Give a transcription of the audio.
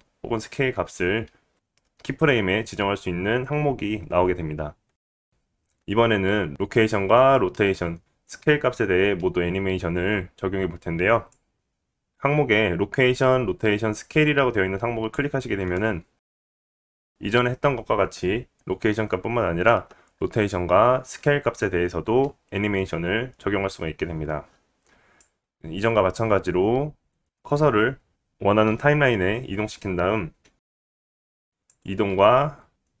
혹은 스케일 값을 키프레임에 지정할 수 있는 항목이 나오게 됩니다. 이번에는 로케이션과 로테이션, 스케일 값에 대해 모두 애니메이션을 적용해 볼 텐데요. 항목에 로케이션, 로테이션, 스케일이라고 되어 있는 항목을 클릭하시게 되면은 이전에 했던 것과 같이 로케이션 값뿐만 아니라 로테이션과 스케일 값에 대해서도 애니메이션을 적용할 수가 있게 됩니다. 이전과 마찬가지로 커서를 원하는 타임라인에 이동시킨 다음 이동과